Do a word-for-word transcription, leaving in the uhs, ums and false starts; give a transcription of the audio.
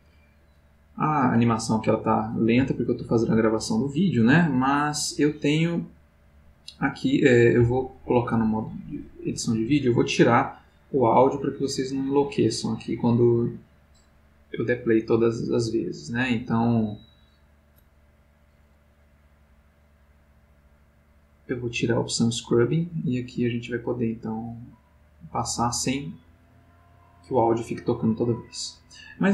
a animação que ela está lenta porque eu estou fazendo a gravação do vídeo, né? Mas eu tenho aqui, é, eu vou colocar no modo de edição de vídeo, eu vou tirar o áudio para que vocês não enlouqueçam aqui quando eu der play todas as vezes, né? Então eu vou tirar a opção Scrubbing e aqui a gente vai poder então passar sem que o áudio fique tocando toda vez. Mas